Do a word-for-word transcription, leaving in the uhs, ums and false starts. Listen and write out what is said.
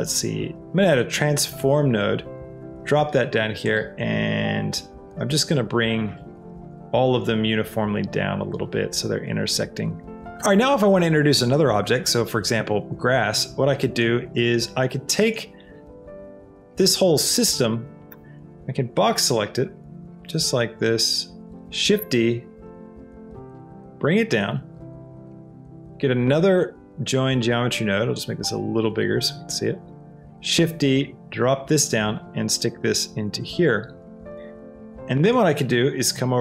let's see, I'm gonna add a transform node, drop that down here, and I'm just gonna bring all of them uniformly down a little bit so they're intersecting. All right, now if I want to introduce another object, so for example, grass, what I could do is I could take this whole system, I can box select it, just like this, Shift D, bring it down, get another join geometry node, I'll just make this a little bigger so you can see it, Shift D, drop this down and stick this into here. And then what I could do is come over